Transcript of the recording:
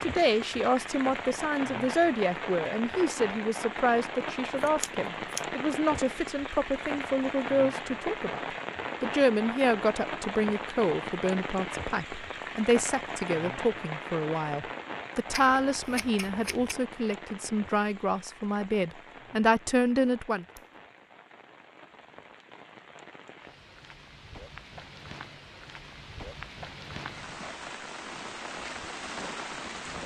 Today she asked him what the signs of the zodiac were, and he said he was surprised that she should ask him. It was not a fit and proper thing for little girls to talk about. The German here got up to bring a coal for Bonaparte's pipe, and they sat together talking for a while. The tireless Mahina had also collected some dry grass for my bed, and I turned in at once.